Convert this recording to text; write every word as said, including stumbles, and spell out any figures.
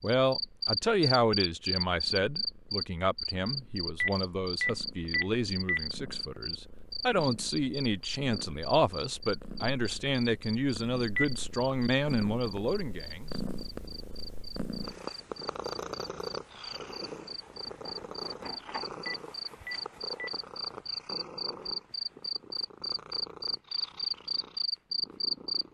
"Well, I'll tell you how it is, Jim," I said, looking up at him. He was one of those husky, lazy-moving six-footers. "I don't see any chance in the office, but I understand they can use another good, strong man in one of the loading gangs."